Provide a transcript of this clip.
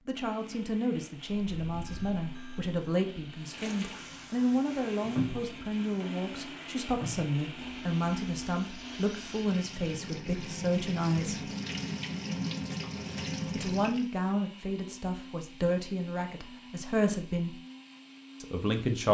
The child seemed to notice the change in the master's manner, which had of late been constrained, and in one of their long postprandial walks she stopped suddenly, and mounting a stump, looked full in his face with big searching eyes. Its one gown of faded stuff was dirty and ragged, as hers had been. Of Lincolnshire